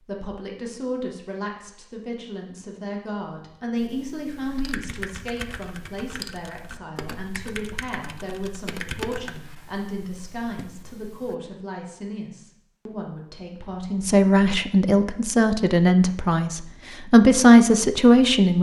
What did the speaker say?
The public disorders relaxed the vigilance of their guard, and they easily found means to escape from the place of their exile and to repair, though with some precaution and in disguise, to the court of Licinius. No one would take part in so rash and ill-concerted an enterprise, and besides the situation in